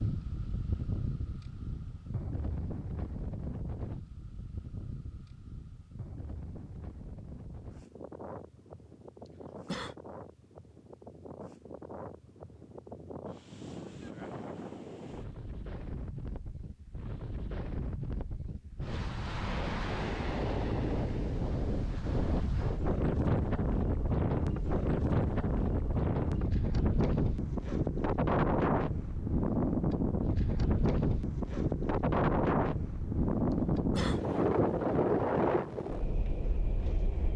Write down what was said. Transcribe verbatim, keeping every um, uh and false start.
(no speech)